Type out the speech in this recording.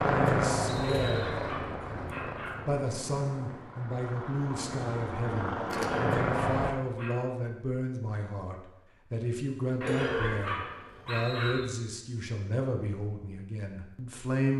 I swear by the sun and by the blue sky of heaven, and by the fire of love that burns my heart, that if you grant my prayer, while you exist, you shall never behold me again. Flame